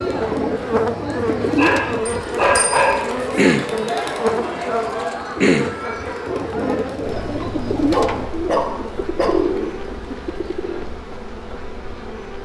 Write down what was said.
(no speech)